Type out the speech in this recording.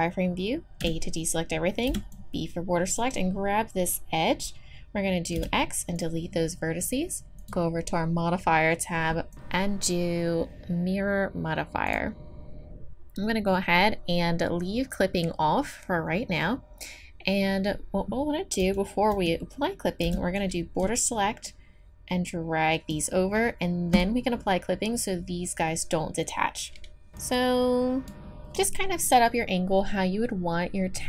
wireframe view, A to deselect everything, B for border select, and grab this edge. We're going to do X and delete those vertices. Go over to our modifier tab and do mirror modifier. I'm going to go ahead and leave clipping off for right now. And what we'll want to do before we apply clipping, we're going to do border select and drag these over, and then we can apply clipping so these guys don't detach. So just kind of set up your angle how you would want your